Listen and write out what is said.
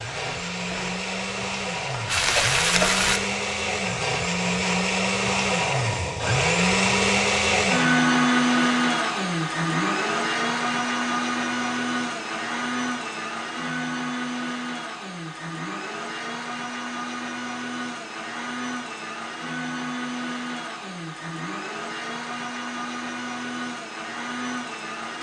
(no speech)